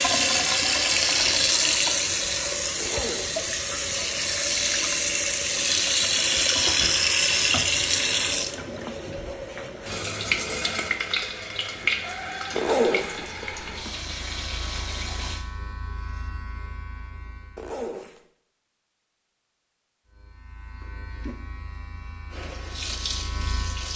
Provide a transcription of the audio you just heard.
(no speech)